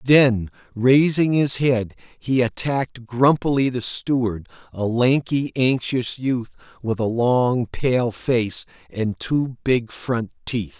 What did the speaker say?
Then, raising his head, he attacked Grumpily the steward, a lanky, anxious youth with a long, pale face and 2 big front teeth.